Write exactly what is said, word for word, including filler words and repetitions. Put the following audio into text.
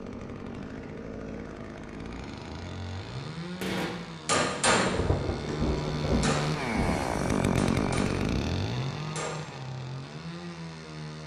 (no speech)